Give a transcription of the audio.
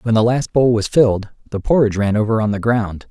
When the last bowl was filled, the porridge ran over on the ground.